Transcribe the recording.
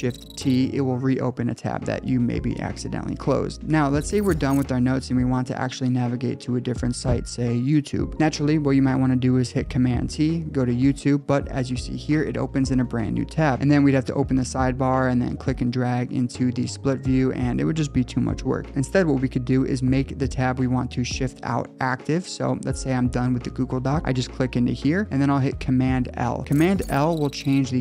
Shift-T, it will reopen a tab that you maybe accidentally closed. Now, let's say we're done with our notes and we want to actually navigate to a different site, say YouTube. Naturally, what you might want to do is hit Command-T, go to YouTube, but as you see here, it opens in a brand new tab. And then we'd have to open the sidebar and then click and drag into the split view, and it would just be too much work. Instead, what we could do is make the tab we want to shift out active. So let's say I'm done with the Google Doc. I just click into here and then I'll hit Command-L. Command-L will change the